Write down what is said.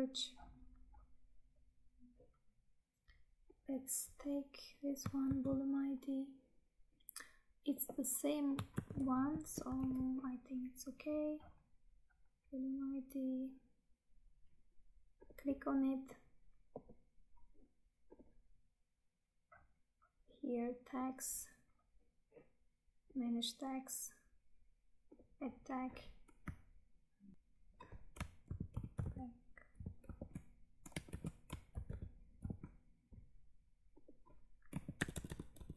Let's take this one, Bulum ID. It's the same one, so I think it's okay. Bulum ID. Click on it. Here, tags, manage tags, add tag.